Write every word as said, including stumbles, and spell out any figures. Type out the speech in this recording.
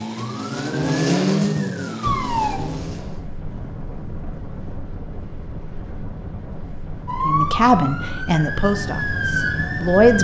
The cabin and the post office. Lloyd's